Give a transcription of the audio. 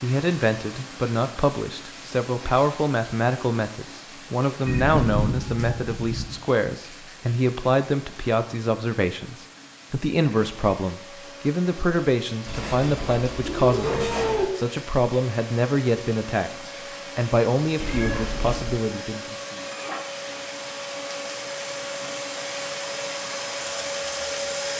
He had invented, but not published, several powerful mathematical methods, one of them now known as the method of least squares, and he applied them to Piazzi's observations. But the inverse problem, given the perturbations to find the planet which causes them, such a problem had never yet been attacked, and by only a few had its possibility been conceived.